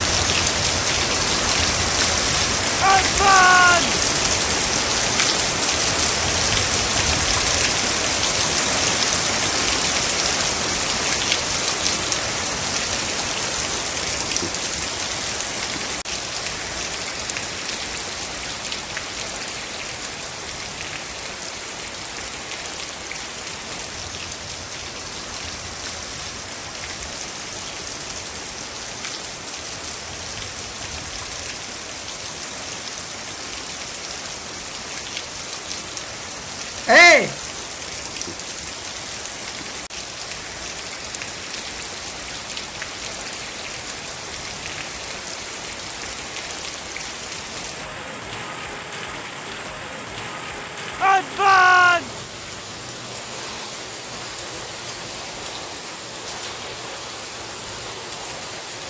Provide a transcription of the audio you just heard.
Osman! Hey! Advance!